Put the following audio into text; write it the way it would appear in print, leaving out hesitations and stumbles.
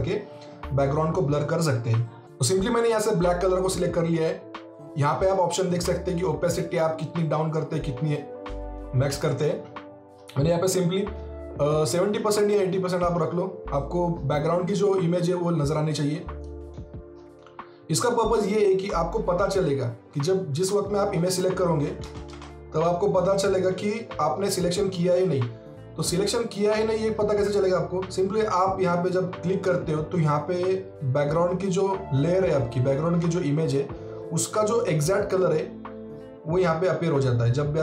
के बैकग्राउंड को ब्लर कर सकते हैं। तो सिंपली मैंने यहाँ से ब्लैक कलर को सिलेक्ट कर लिया है। यहाँ पे आप ऑप्शन देख सकते हैं कि ओपेसिटी आप कितनी डाउन करते हैं, कितनी मैक्स करते हैं। मैंने यहाँ पे सिंपली 70% या 80% आप रख लो, आपको बैकग्राउंड की जो इमेज है वो नजर आनी चाहिए। इसका पर्पज ये है कि आपको पता चलेगा कि जब जिस वक्त में आप इमेज सिलेक्ट करोगे तब आपको पता चलेगा कि आपने सिलेक्शन किया है नहीं। तो सिलेक्शन किया है नहीं ये पता कैसे चलेगा आपको? सिंपली आप यहाँ पे जब क्लिक करते हो तो यहाँ पे बैकग्राउंड की जो लेयर है, आपकी बैकग्राउंड की जो इमेज है, उसका जो एग्जैक्ट कलर है वो यहाँ पे अपीयर हो जाता है। जब